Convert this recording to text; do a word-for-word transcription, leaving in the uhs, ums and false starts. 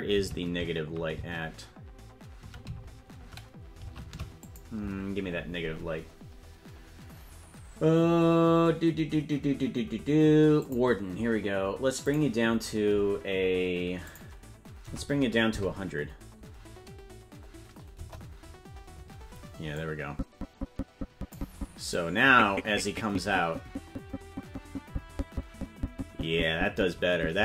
is the negative light at? Mm, give me that negative light. Oh, do, do, do, do, do, do, do, do, do. Warden, here we go. Let's bring it down to a... Let's bring it down to one hundred. Yeah, there we go. So now, as he comes out... Yeah, that does better. That